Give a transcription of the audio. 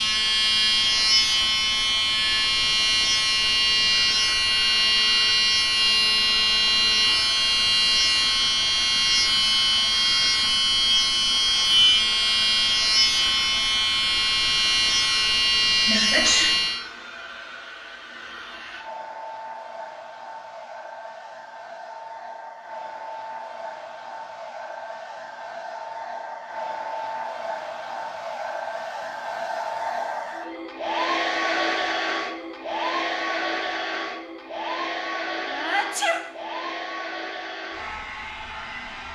(no speech)